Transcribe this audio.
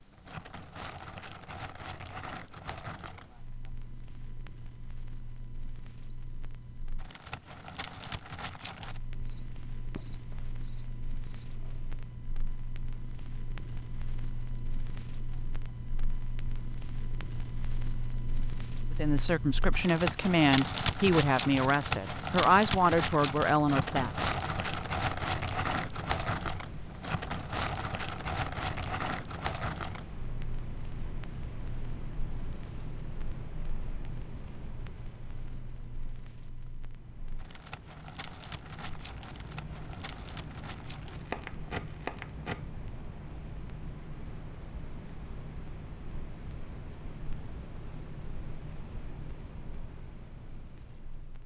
Within the circumscription of his command, he would have me arrested. Her eyes wandered toward where Eleanor sat.